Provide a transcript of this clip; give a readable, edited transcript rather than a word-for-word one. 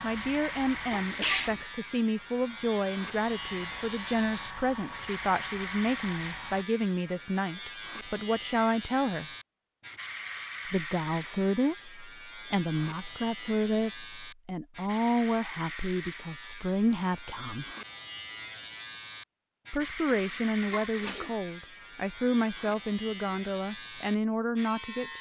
My dear M.M. expects to see me full of joy and gratitude for the generous present she thought she was making me by giving me this night. But what shall I tell her? The gals heard it, and the muskrats heard it, and all were happy because spring had come. Perspiration and the weather was cold. I threw myself into a gondola, and in order not to get